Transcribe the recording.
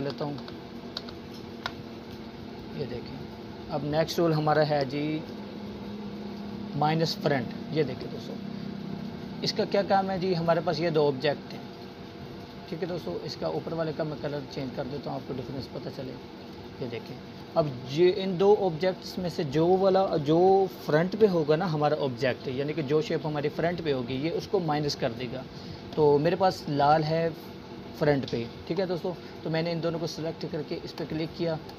लेता हूँ। ये देखें, अब नेक्स्ट रूल हमारा है जी माइनस फ्रंट। ये देखें दोस्तों, इसका क्या काम है जी, हमारे पास ये दो ऑब्जेक्ट हैं, ठीक है दोस्तों। इसका ऊपर वाले का मैं कलर चेंज कर देता हूँ, आपको डिफरेंस पता चले। ये देखें, अब ये इन दो ऑब्जेक्ट्स में से जो फ्रंट पे होगा ना हमारा ऑब्जेक्ट, यानी कि जो शेप हमारी फ्रंट पे होगी, ये उसको माइनस कर देगा। तो मेरे पास लाल है फ्रंट पे, ठीक है दोस्तों। तो मैंने इन दोनों को सिलेक्ट करके इस पर क्लिक किया